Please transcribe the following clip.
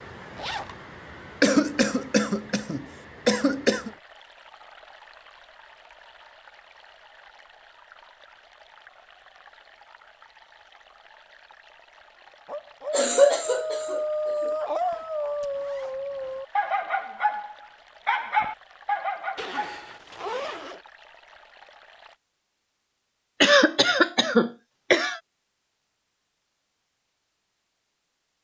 (no speech)